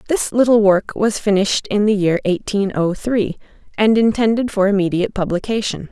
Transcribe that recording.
This little work was finished in the year 1803 and intended for immediate publication.